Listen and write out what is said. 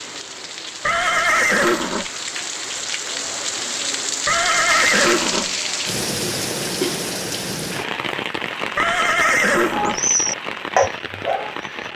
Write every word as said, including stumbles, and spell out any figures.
(no speech)